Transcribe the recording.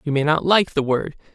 You may not like the word.